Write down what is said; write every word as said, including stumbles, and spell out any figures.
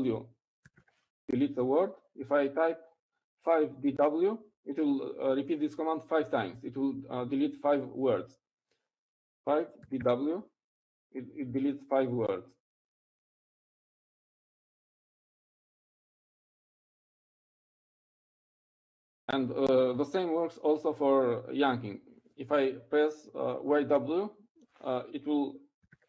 W, delete the word. If I type five D W, it will uh, repeat this command five times. It will uh, delete five words. five D W, it, it deletes five words. And uh, the same works also for yanking. If I press uh, Y W, uh, it will